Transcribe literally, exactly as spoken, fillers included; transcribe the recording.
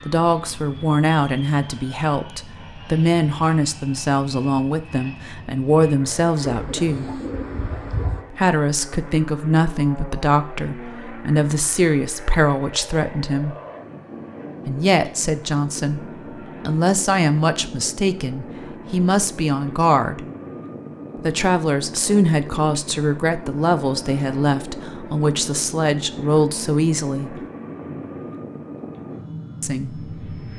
The dogs were worn out and had to be helped. The men harnessed themselves along with them and wore themselves out too. Hatteras could think of nothing but the doctor and of the serious peril which threatened him. And yet, said Johnson, unless I am much mistaken, he must be on guard. The travelers soon had cause to regret the levels they had left on which the sledge rolled so easily.